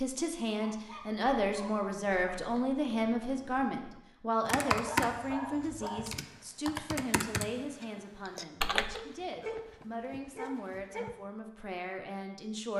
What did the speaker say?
kissed his hand, and others, more reserved, only the hem of his garment, while others, suffering from disease, stooped for him to lay his hands upon him, which he did, muttering some words in form of prayer, and, in short,